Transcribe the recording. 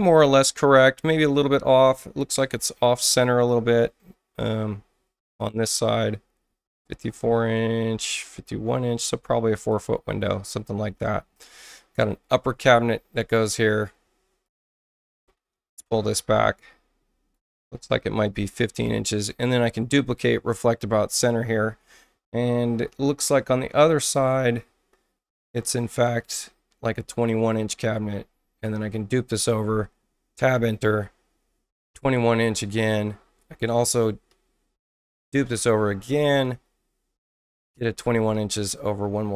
more or less correct, maybe a little bit off. It looks like it's off center a little bit on this side. 54 inch, 51 inch, so probably a 4-foot window, something like that. Got an upper cabinet that goes here. Let's pull this back. Looks like it might be 15 inches, and then I can duplicate, reflect about center here. And it looks like on the other side, it's in fact like a 21-inch cabinet. And then I can dupe this over, tab enter, 21-inch again. I can also dupe this over again, get it 21 inches over one more.